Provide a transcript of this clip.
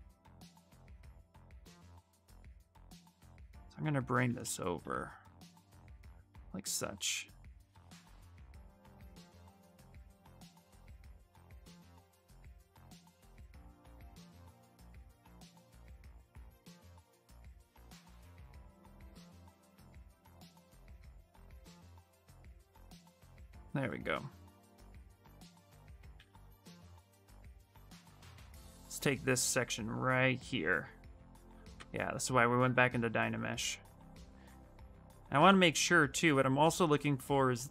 So I'm going to bring this over like such. There we go. Let's take this section right here. Yeah, that's why we went back into Dynamesh. I want to make sure too, what I'm also looking for is